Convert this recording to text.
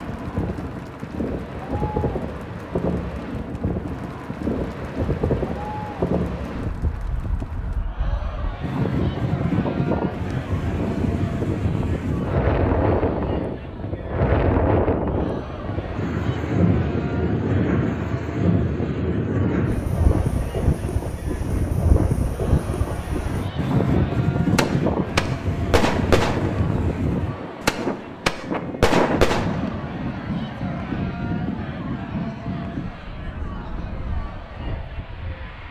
(no speech)